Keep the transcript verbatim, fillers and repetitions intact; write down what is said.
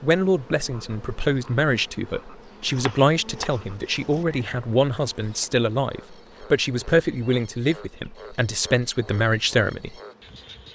When Lord Blessington proposed marriage to her, she was obliged to tell him that she already had one husband still alive, but she was perfectly willing to live with him and dispense with the marriage ceremony.